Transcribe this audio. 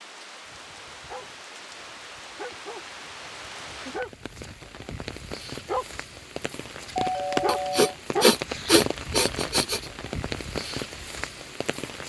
(no speech)